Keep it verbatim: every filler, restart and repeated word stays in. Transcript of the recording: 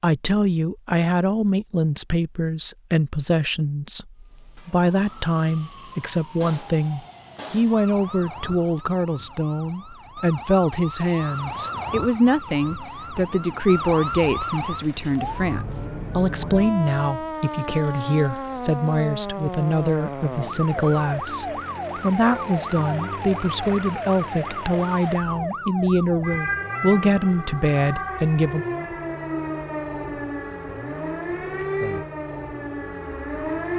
I tell you, I had all Maitland's papers and possessions. By that time, except one thing, he went over to old Cardlestone and felt his hands. It was nothing that the decree bore date since his return to France. I'll explain now, if you care to hear, said Meyerst with another of his cynical laughs. When that was done, they persuaded Elphick to lie down in the inner room. We'll get him to bed and give him